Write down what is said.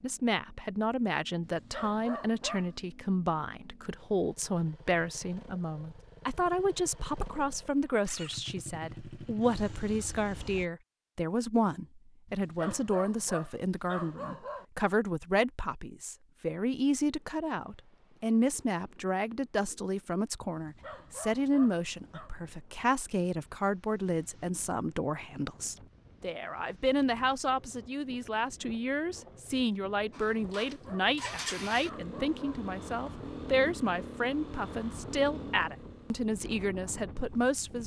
Miss Mapp had not imagined that time and eternity combined could hold so embarrassing a moment. "I thought I would just pop across from the grocer's," she said. "What a pretty scarf, dear." There was one. It had once adorned the sofa in the garden room, covered with red poppies, very easy to cut out, and Miss Mapp dragged it dustily from its corner, setting in motion a perfect cascade of cardboard lids and some door handles. "There, I've been in the house opposite you these last 2 years, seeing your light burning late night after night and thinking to myself, there's my friend Puffin still at it." In his eagerness had put most of his